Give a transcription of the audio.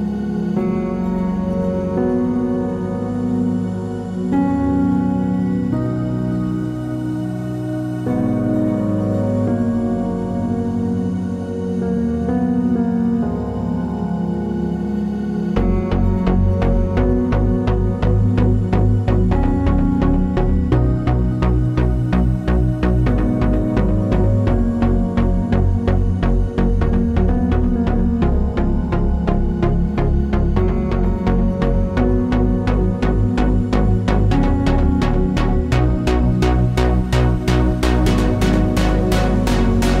(no speech)